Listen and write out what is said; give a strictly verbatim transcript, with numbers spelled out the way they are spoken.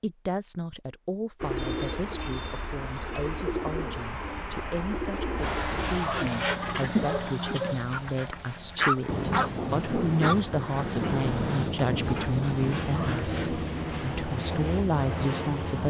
It does not at all follow that this group of forms owes its origin to any such course of reasoning as that which has now led us to it. God, who knows the hearts of men, will judge between you and us, and to whose door lies the responsibility